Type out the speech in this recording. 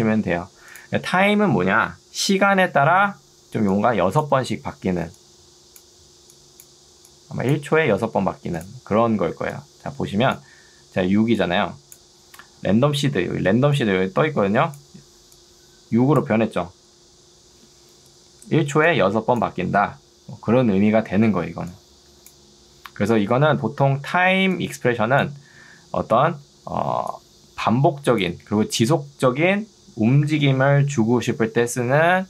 보시면 돼요. 타임은 뭐냐? 시간에 따라 좀 뭔가 6번씩 바뀌는, 아마 1초에 6번 바뀌는 그런 걸 거예요. 자, 보시면 자 6이잖아요. 랜덤 시드, 여기 떠 있거든요. 6으로 변했죠. 1초에 6번 바뀐다. 그런 의미가 되는 거예요, 이거는. 그래서 이거는 보통 타임 익스프레션은 어떤 반복적인 그리고 지속적인 움직임을 주고 싶을 때 쓰는